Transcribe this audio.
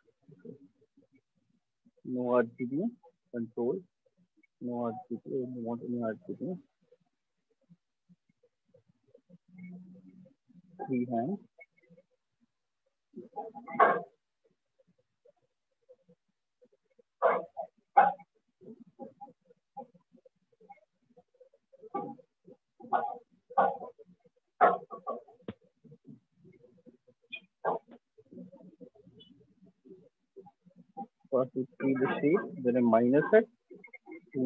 No RGB control. No RGB. I don't want any RGB. 3 hands. First we see the shape, then I minus it.